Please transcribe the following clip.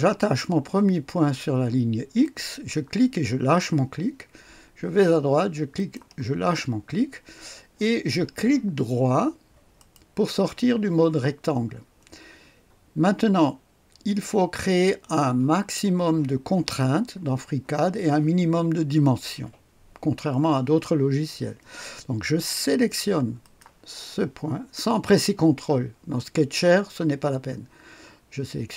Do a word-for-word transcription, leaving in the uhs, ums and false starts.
J'attache mon premier point sur la ligne X, je clique et je lâche mon clic. Je vais à droite, je clique, je lâche mon clic. Et je clique droit pour sortir du mode rectangle. Maintenant, il faut créer un maximum de contraintes dans FreeCAD et un minimum de dimensions, contrairement à d'autres logiciels. Donc je sélectionne ce point sans presser contrôle. Dans Sketcher, ce n'est pas la peine. Je sélectionne